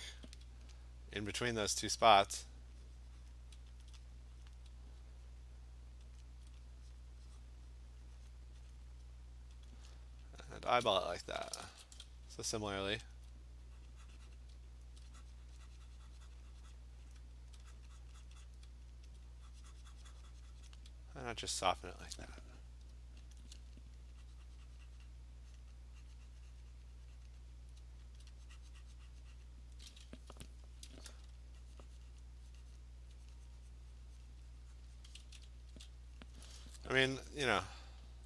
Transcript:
in between those two spots. And eyeball it like that. So similarly, why not just soften it like that? I mean, you know,